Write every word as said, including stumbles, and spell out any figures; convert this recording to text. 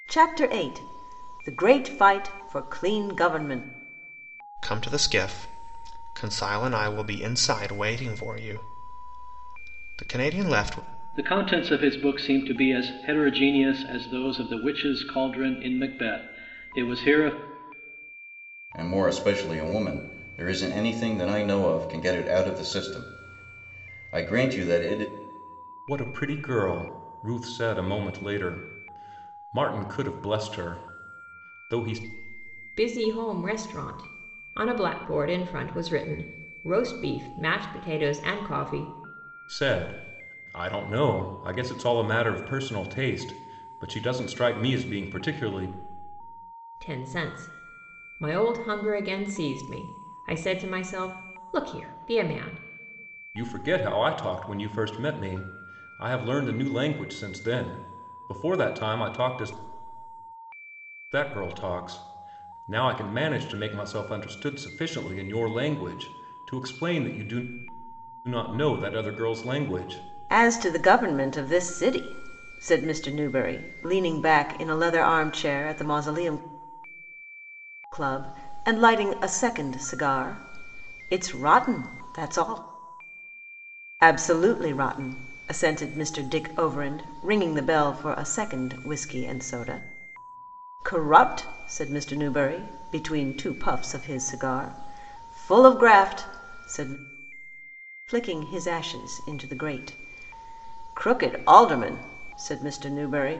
Chapter eight. The Great Fight for Clean Government. Come to the skiff. Conseil and I will be inside waiting for you. The Canadian left. The contents of his book seemed to be as heterogeneous as those of the witch's cauldron in Macbeth. It was here a... And more especially a woman. There isn't anything that I know of can get it out of the system. I grant you that it... What a pretty girl, Ruth said a moment later. Martin could have blessed her, though he's... Busy home restaurant. On a blackboard in front was written, roast beef, mashed potatoes, and coffee. Said, I don't know. I guess it's all a matter of personal taste, but she doesn't strike me as being particularly... Ten cents. My old hunger again seized me. I said to myself, look here, be a man. You forget how I talked when you first met me. I have learned a new language since then. Before that time I talked as that girl talks. Now I can manage to make myself understood sufficiently in your language to explain that you do not know that other girl's language. As to the government of this city, said Mister Newberry, leaning back in a leather armchair at the Mausoleum Club and lighting a second cigar, it's rotten, that's all. Absolutely rotten, assented Mister Dick Overend, ringing the bell for a second whiskey and soda. Corrupt, said Mister Newberry, between two puffs of his cigar. Full of graft, said, flicking his ashes into the grate. Crooked alderman, said Mister Newberry,